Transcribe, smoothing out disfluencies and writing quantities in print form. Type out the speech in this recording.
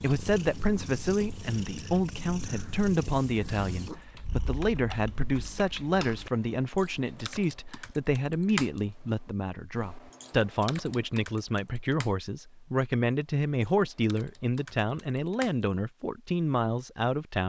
It was said that Prince Vasíli and the old count had turned upon the Italian, but the latter had produced such letters from the unfortunate deceased that they had immediately let the matter drop. Stud farms at which Nicholas might procure horses recommended to him a horse dealer in the town and a landowner 14 miles out of town